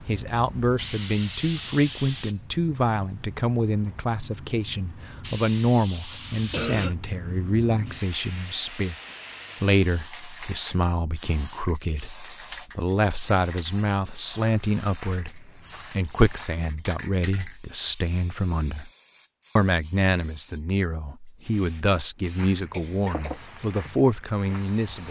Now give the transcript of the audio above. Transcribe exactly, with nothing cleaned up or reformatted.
His outbursts had been too frequent and too violent to come within the classification of a normal and sanitary relaxation of spirit. Later, his smile became crooked, the left side of his mouth slanting upward, and quicksand got ready to stand from under. More magnanimous than Nero, he would thus give musical warning of the forthcoming municipal